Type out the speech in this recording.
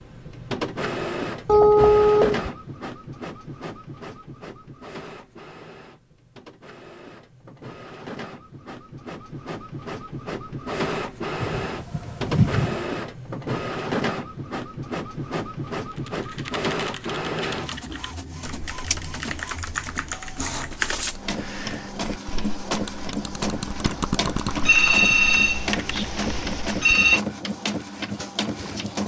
(no speech)